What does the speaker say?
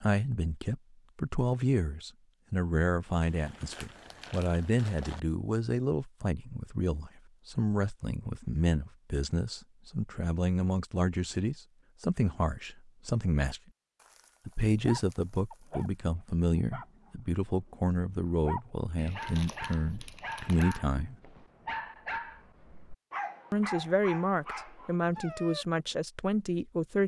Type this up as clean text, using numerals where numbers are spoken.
I had been kept for 12 years in a rarefied atmosphere. What I then had to do was a little fighting with real life, some wrestling with men of business, some traveling amongst larger cities, something harsh, something masculine. The pages of the book will become familiar. The beautiful corner of the road will have been turned too many times. The difference is very marked, amounting to as much as 20 or 30